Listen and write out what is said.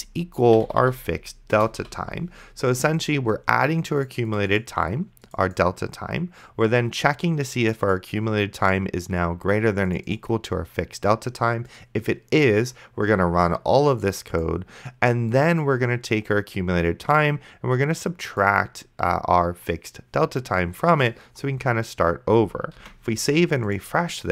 equal our fixed delta time. So essentially we're adding to our accumulated time, our delta time. We're then checking to see if our accumulated time is now greater than or equal to our fixed delta time. If it is, we're going to run all of this code, and then we're going to take our accumulated time and we're going to subtract our fixed delta time from it so we can kind of start over. If we save and refresh